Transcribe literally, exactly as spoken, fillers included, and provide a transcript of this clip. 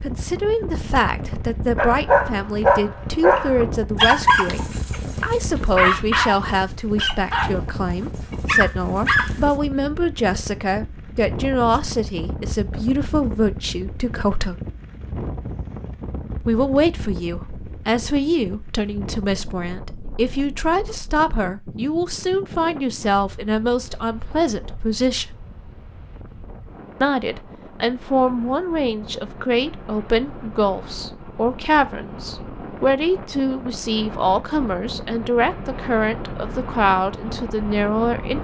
Considering the fact that the Bright family did two-thirds of the rescuing, I suppose we shall have to respect your claim, said Noah. But remember, Jessica, that generosity is a beautiful virtue to cultivate. We will wait for you. As for you, turning to Miss Brand, if you try to stop her, you will soon find yourself in a most unpleasant position. Nodded, and formed one range of great open gulfs, or caverns, ready to receive all comers and direct the current of the crowd into the narrower